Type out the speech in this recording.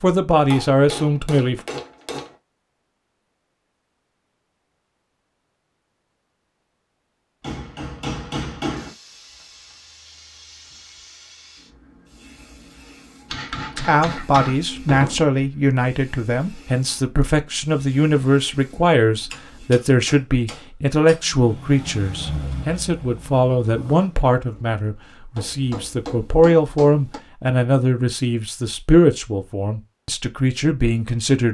for the bodies are assumed merely have bodies naturally united to them. Hence, the perfection of the universe requires that there should be intellectual creatures. Hence, it would follow that one part of matter receives the corporeal form and another receives the spiritual form, the creature being considered